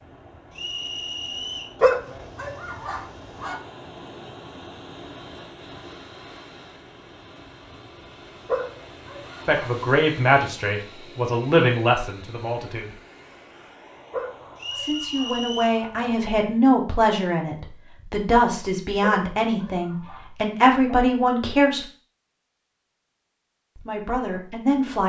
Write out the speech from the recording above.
The aspect of a grave magistrate was a living lesson to the multitude. Since you went away I have had no pleasure in it. The dust is beyond anything, and everybody one cares for my brother and then fly